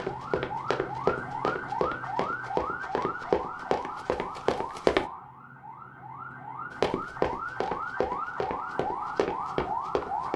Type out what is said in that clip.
(no speech)